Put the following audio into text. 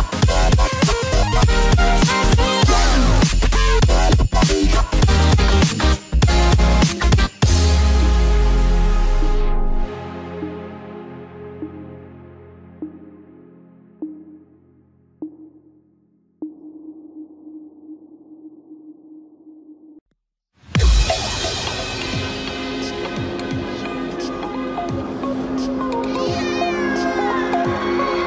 (no speech)